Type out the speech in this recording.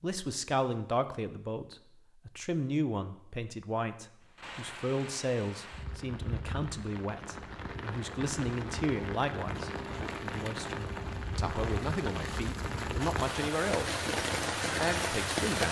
Bliss was scowling darkly at the boat, a trim new one painted white, whose furled sails seemed unaccountably wet, and whose glistening interior likewise was moisture. Tupper with nothing on my feet, and not much anywhere else. And takes 3 pounds.